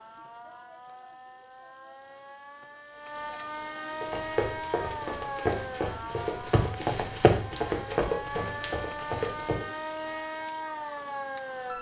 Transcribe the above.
(no speech)